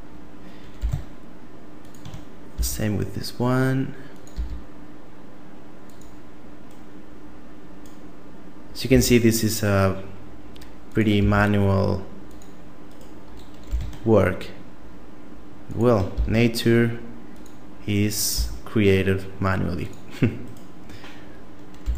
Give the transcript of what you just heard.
Same with this one. As you can see, this is a pretty manual work. Well, nature is created manually.